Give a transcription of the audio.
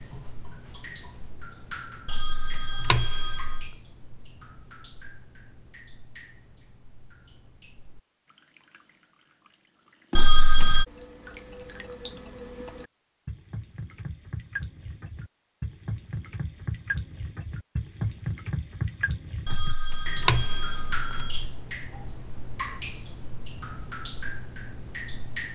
(no speech)